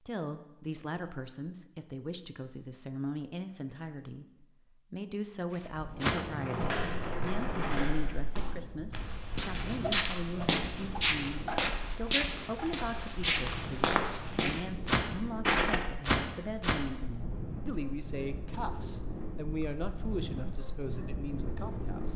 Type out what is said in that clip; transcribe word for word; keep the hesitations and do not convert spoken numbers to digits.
Still, these latter persons, if they wish to go through the ceremony in its entirety, may do so without impropriety. Nancy had a new dress at Christmas. Kathleen had a new hat in the spring. Gilbert, open the box of Eatables, please. And Nancy, unlock the trunk that has the bed linen in it. Usually we say calves, and we are not foolish enough to suppose that it means the coffee house.